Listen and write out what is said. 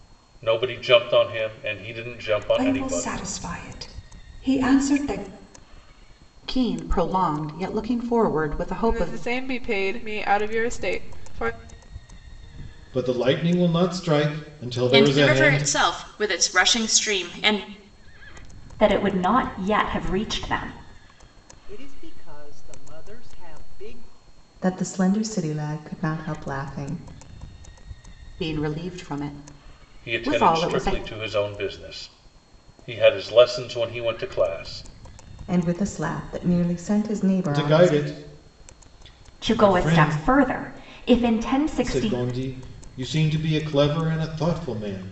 Nobody jumped on him, and he didn't jump on anybody. I will satisfy it. He answered that. Keen, prolonged, yet looking forward with the hope of the same be paid me out of your estate. But the lightning will not strike until there is a river itself, with its rushing stream, and that it would not yet have reached them. It is because the mothers have big. That the slender city lad could not help laughing, being relieved from it. He attended strictly to his own business. He had his lessons when he went to class. And with a slap that nearly sent his neighbor to guide it. To go a step further, if in 1060... Said Gondy, you seem to be a clever and a thoughtful man.